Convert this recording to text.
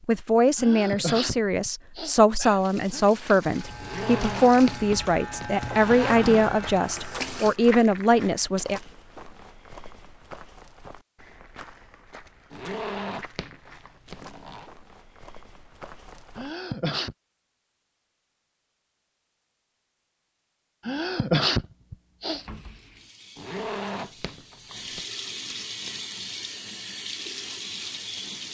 With voice and manner so serious, so solemn, and so fervent, he performed these rites that every idea of jest, or even of lightness, was